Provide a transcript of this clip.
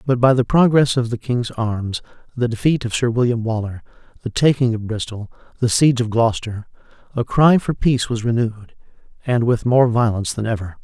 But by the progress of the king's arms, the defeat of Sir William Waller, the taking of Bristol, the siege of Gloucester, a cry for peace was renewed, and with more violence than ever.